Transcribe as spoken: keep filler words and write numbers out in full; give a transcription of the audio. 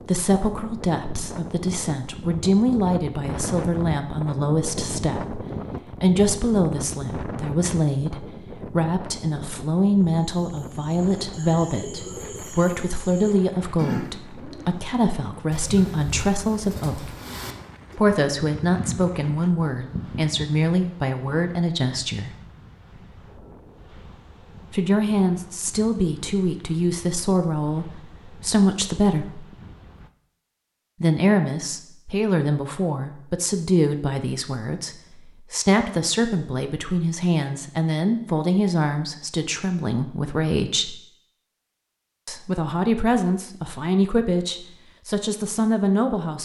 The sepulchral depths of the descent were dimly lighted by a silver lamp on the lowest step, and just below this lamp there was laid, wrapped in a flowing mantle of violet velvet, worked with fleur-de-lis of gold, a catafalque resting on trestles of oak. Porthos, who had not spoken one word, answered merely by a word and a gesture. Should your hands still be too weak to use this sword, Raoul, so much the better. Then Aramis, paler than before, but subdued by these words, snapped the serpent blade between his hands, and then, folding his arms, stood trembling with rage. With a haughty presence, a fine equipage, such as the son of a noble house